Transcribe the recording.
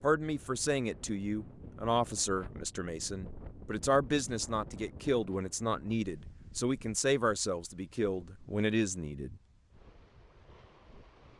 Pardon me for saying it to you, an officer, Mr. Mason, but it's our business not to get killed when it's not needed, so we can save ourselves to be killed when it is needed.